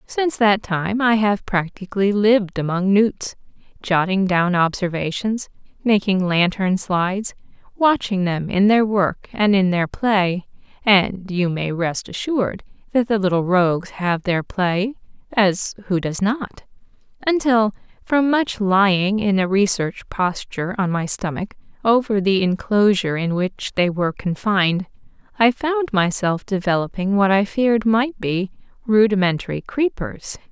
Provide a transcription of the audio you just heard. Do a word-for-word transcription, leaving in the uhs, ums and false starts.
Since that time, I have practically lived among newts, jotting down observations, making lantern slides, watching them in their work and in their play, and you may rest assured that the little rogues have their play, as who does not? Until, from much lying in a research posture on my stomach over the enclosure in which they were confined, I found myself developing what I feared might be rudimentary creepers